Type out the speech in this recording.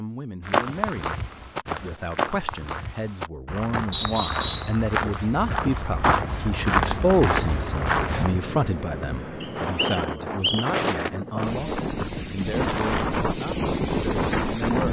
women who were married, that without question their heads were worn with wine, and that it would not be proper he should expose himself to be affronted by them. Besides, it was not yet an unlawful, and therefore it could not be considered in the murder.